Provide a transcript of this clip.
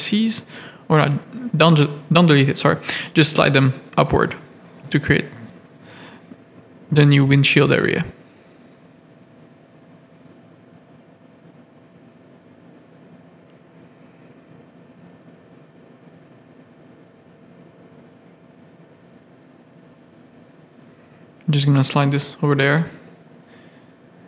C's, or not, don't delete it, sorry. Just slide them upward to create the new windshield area. I'm just gonna slide this over there.